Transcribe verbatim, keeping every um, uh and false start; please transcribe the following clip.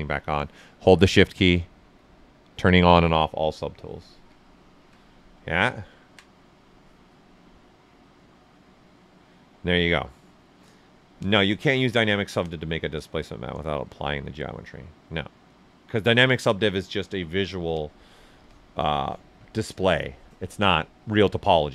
back on. Hold the shift key, turning on and off all subtools. Yeah. There you go. No, you can't use dynamic subdiv to make a displacement map without applying the geometry. No. Because dynamic subdiv is just a visual uh, display. It's not real topology.